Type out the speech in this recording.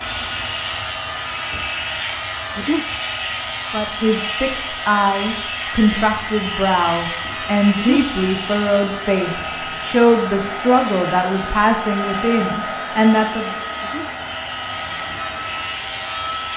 But his fixed eyes, contracted brow, and deeply furrowed face showed the struggle that was passing within, and that the